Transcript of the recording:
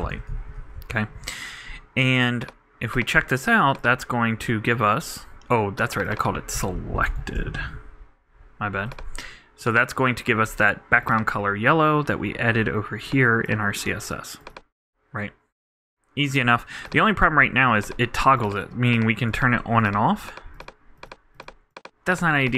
Okay, and if we check this out, that's going to give us, oh, that's right, I called it selected. My bad. So that's going to give us that background color yellow that we added over here in our CSS, right? Easy enough. The only problem right now is it toggles it, meaning we can turn it on and off. That's not ideal.